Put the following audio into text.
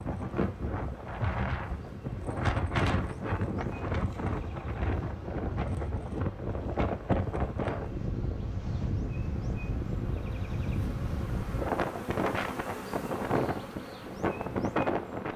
(no speech)